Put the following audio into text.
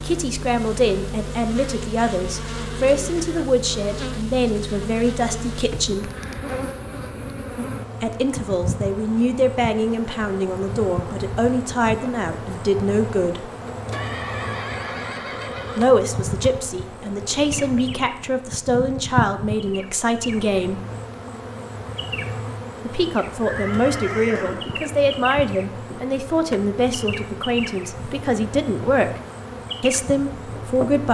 Kitty scrambled in and admitted the others, first into the woodshed and then into a very dusty kitchen. At intervals they renewed their banging and pounding on the door, but it only tired them out and did no good. Lois was the gypsy, and the chase and recapture of the stolen child made an exciting game. The peacock thought them most agreeable because they admired him, and they thought him the best sort of acquaintance because he didn't work. Kissed them for goodbye.